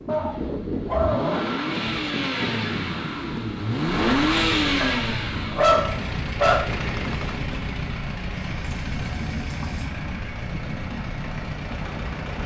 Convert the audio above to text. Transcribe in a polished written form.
(no speech)